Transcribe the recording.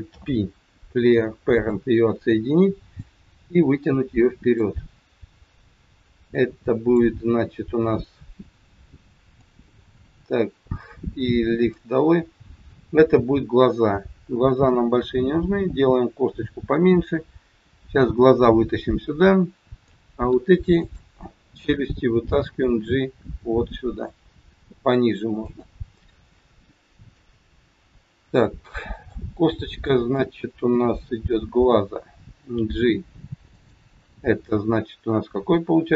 P Player Parent ее отсоединить и вытянуть ее вперед. Это будет, значит, у нас так, и лифтовой. Это будет глаза. Глаза нам большие не нужны. Делаем косточку поменьше. Сейчас глаза вытащим сюда. А вот эти челюсти вытаскиваем G вот сюда. Пониже можно. Так. Косточка, значит, у нас идет глаза. G. Это значит у нас какой получается?